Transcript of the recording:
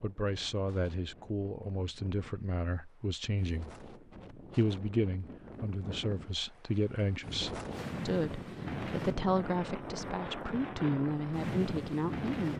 but Bryce saw that his cool, almost indifferent manner was changing. He was beginning, under the surface, to get anxious. Stood, but the telegraphic dispatch proved to him that it had been taken out eaten.